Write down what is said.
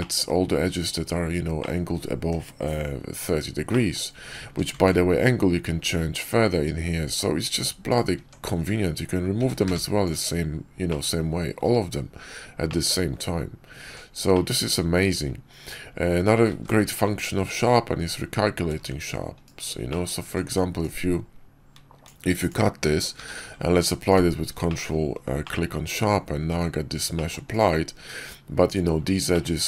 It's all the edges that are, you know, angled above 30 degrees, which, by the way, angle you can change further in here. So it's just bloody convenient. You can remove them as well the same, you know, same way, all of them at the same time. So this is amazing. Another great function of sharpen is recalculating sharps, you know. So for example, if you cut this, and let's apply this with Control click on sharpen, now I got this mesh applied, but you know, these edges